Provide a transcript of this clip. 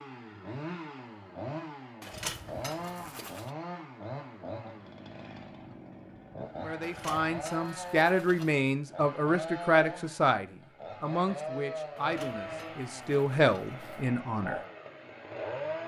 Where they find some scattered remains of aristocratic society, amongst which idleness is still held in honor.